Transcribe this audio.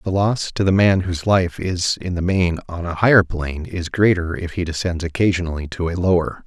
The loss to the man whose life is, in the main, on a higher plane is greater if he descends occasionally to a lower.